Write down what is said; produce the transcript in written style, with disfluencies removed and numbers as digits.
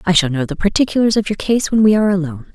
I shall know the particulars of your case when we are alone.